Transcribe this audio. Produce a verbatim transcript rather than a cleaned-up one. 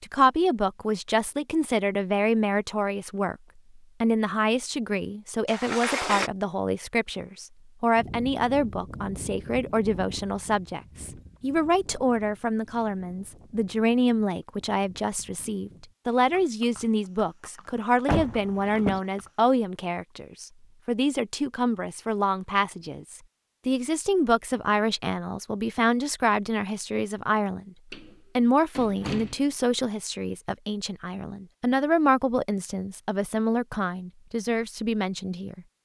To copy a book was justly considered a very meritorious work, and in the highest degree, so if it was a part of the Holy Scriptures, or of any other book on sacred or devotional subjects. You will write to order from the Cullermans the Geranium Lake which I have just received. The letters used in these books could hardly have been what are known as Ogham characters, for these are too cumbrous for long passages. The existing books of Irish annals will be found described in our histories of Ireland, and more fully in the two social histories of ancient Ireland. Another remarkable instance of a similar kind deserves to be mentioned here.